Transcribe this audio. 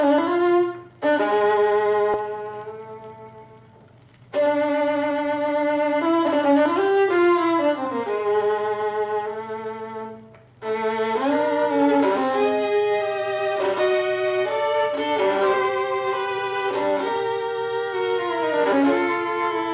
(no speech)